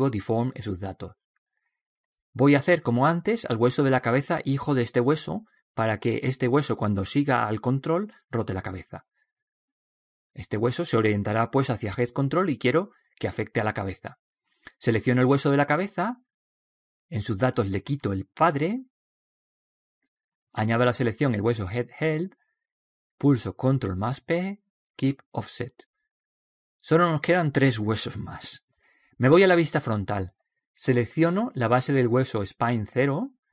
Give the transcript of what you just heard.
deform en sus datos. Voy a hacer como antes al hueso de la cabeza hijo de este hueso para que este hueso cuando siga al control rote la cabeza. Este hueso se orientará pues hacia head control y quiero que afecte a la cabeza. Selecciono el hueso de la cabeza, en sus datos le quito el padre, añado a la selección el hueso head help, pulso control más P, keep offset. Solo nos quedan 3 huesos más. Me voy a la vista frontal. Selecciono la base del hueso spine 0